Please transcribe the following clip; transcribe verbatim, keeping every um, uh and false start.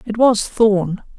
It was Thorn.